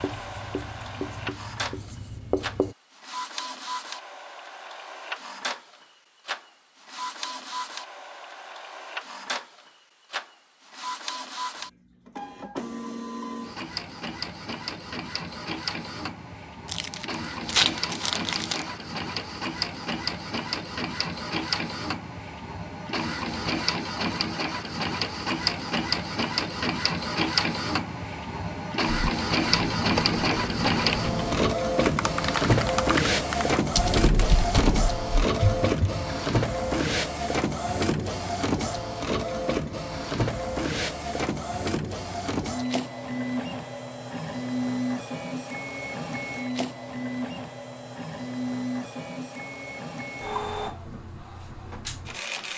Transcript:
(no speech)